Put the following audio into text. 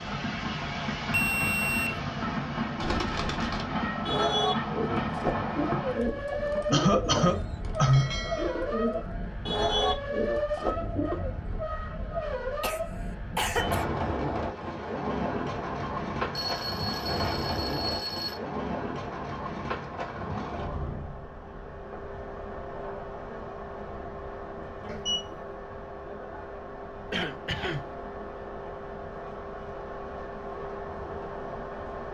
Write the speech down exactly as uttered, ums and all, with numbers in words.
(no speech)